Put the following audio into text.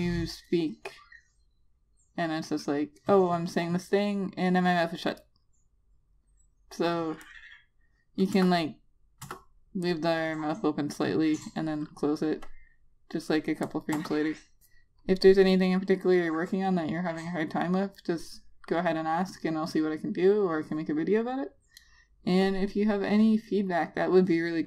you speak? And it's just like, oh, I'm saying this thing, and then my mouth is shut. So you can like leave their mouth open slightly and then close it, just like a couple frames later. If there's anything in particular you're working on that you're having a hard time with, just go ahead and ask and I'll see what I can do, or I can make a video about it. And if you have any feedback, that would be really